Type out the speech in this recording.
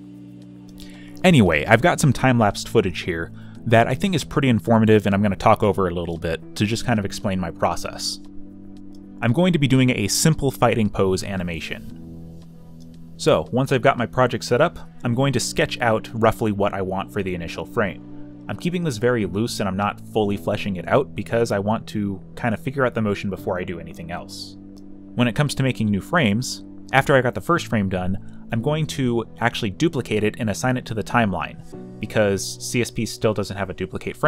Anyway, I've got some time-lapsed footage here that I think is pretty informative, and I'm going to talk over a little bit to just kind of explain my process. I'm going to be doing a simple fighting pose animation. So, once I've got my project set up, I'm going to sketch out roughly what I want for the initial frame. I'm keeping this very loose and I'm not fully fleshing it out because I want to kind of figure out the motion before I do anything else. When it comes to making new frames, after I got the first frame done, I'm going to actually duplicate it and assign it to the timeline, because CSP still doesn't have a duplicate frame